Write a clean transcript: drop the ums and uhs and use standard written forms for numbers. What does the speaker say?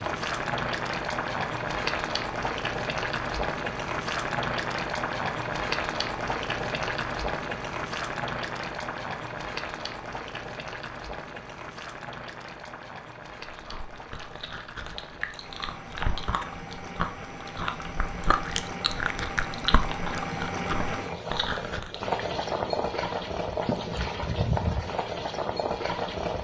(no speech)